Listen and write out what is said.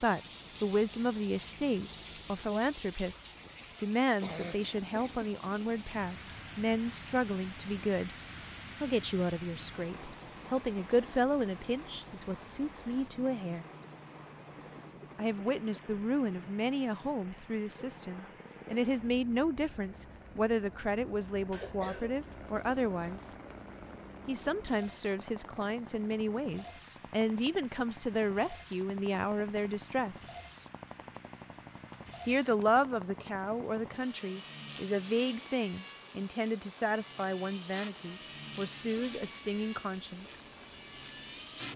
But the wisdom of the estate, or philanthropists, demands that they should help on the onward path men struggling to be good. I'll get you out of your scrape. Helping a good fellow in a pinch is what suits me to a hair. I have witnessed the ruin of many a home through this system, and it has made no difference whether the credit was labeled cooperative or otherwise. He sometimes serves his clients in many ways, and even comes to their rescue in the hour of their distress. Here the love of the cow or the country is a vague thing intended to satisfy one's vanity or soothe a stinging conscience.